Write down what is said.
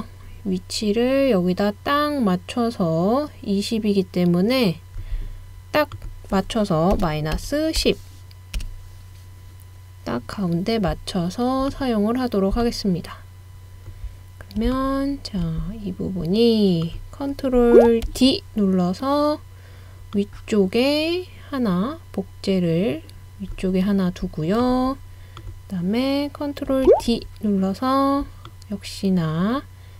위치를 여기다 딱 맞춰서 20이기 때문에 딱 맞춰서 마이너스 10 딱 가운데 맞춰서 사용을 하도록 하겠습니다. 그러면 자, 이 부분이 컨트롤 D 눌러서 위쪽에 하나 복제를 위쪽에 하나 두고요. 그 다음에 컨트롤 D 눌러서 역시나